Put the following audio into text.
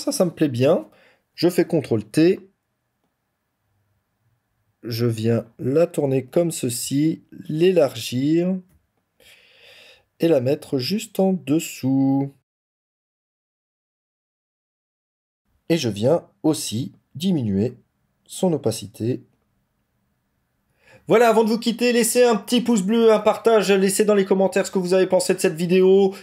Ça me plaît bien. Je fais CTRL-T. Je viens la tourner comme ceci, l'élargir et la mettre juste en dessous. Et je viens aussi diminuer son opacité. Voilà, avant de vous quitter, laissez un petit pouce bleu, un partage, laissez dans les commentaires ce que vous avez pensé de cette vidéo.